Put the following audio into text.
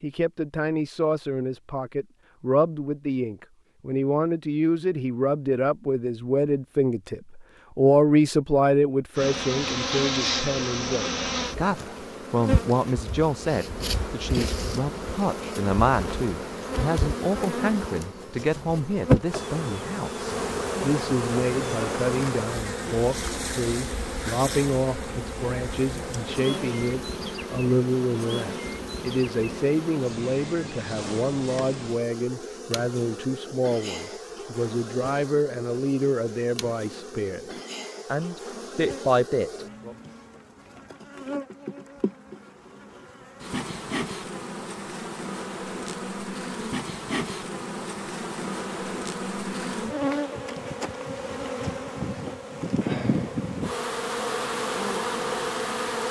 He kept a tiny saucer in his pocket, rubbed with the ink. When he wanted to use it, he rubbed it up with his wetted fingertip, or resupplied it with fresh ink and filled his pen in blank. Gav, from what Mrs. Joel said, that she's rather touched in her mind too. She has an awful hankering to get home here to this very house. This is made by cutting down a forked tree, lopping off its branches and shaping it a little in the left. It is a saving of labor to have one large wagon rather than two small ones, because a driver and a leader are thereby spared. And bit by bit.